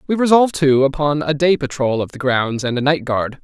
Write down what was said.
We resolve, too, upon a day patrol of the grounds and a night guard,